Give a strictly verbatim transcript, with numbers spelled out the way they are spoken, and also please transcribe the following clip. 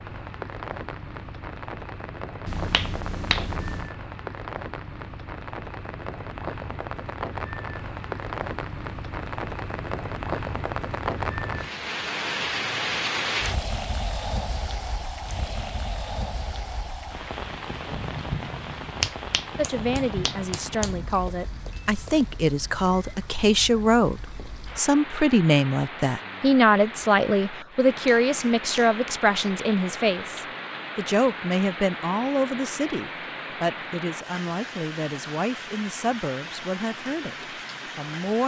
Such a vanity, as he sternly called it. I think it is called Acacia Road. Some pretty name like that. He nodded slightly, with a curious mixture of expressions in his face. The joke may have been all over the city, but it is unlikely that his wife in the suburbs will have heard it. The more